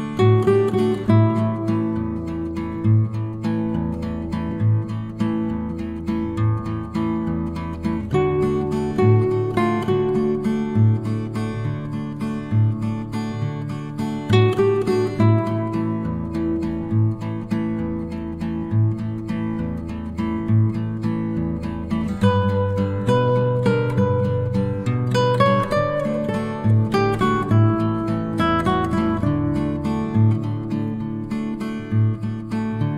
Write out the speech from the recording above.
(no speech)